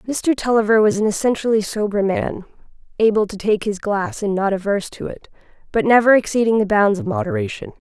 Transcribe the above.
Mr. Tulliver was an essentially sober man, able to take his glass and not averse to it, but never exceeding the bounds of moderation.